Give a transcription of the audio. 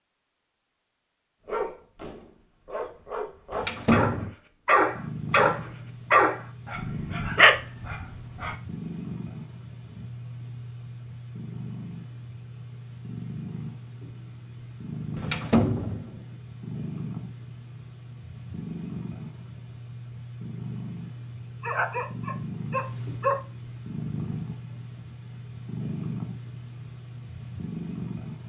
(no speech)